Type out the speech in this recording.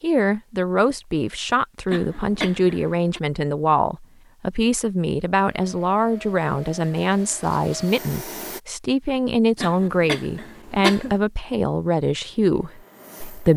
Here, the roast beef shot through the Punch and Judy arrangement in the wall, a piece of meat about as large around as a man-size mitten, steeping in its own gravy, and of a pale reddish hue. The